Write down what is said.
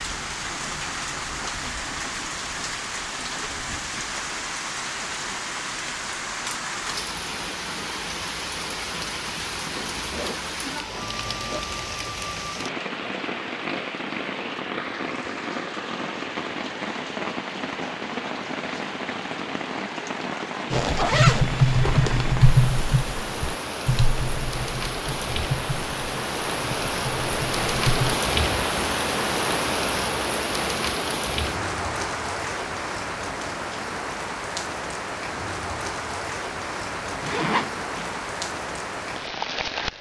(no speech)